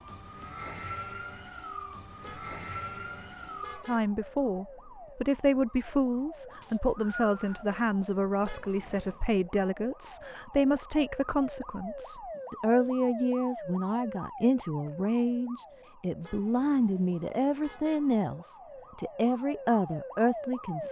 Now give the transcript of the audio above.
time before, but if they would be fools and put themselves into the hands of a rascally set of paid delegates, they must take the consequence. Earlier years, when I got into a rage, it blinded me to everything else, to every other earthly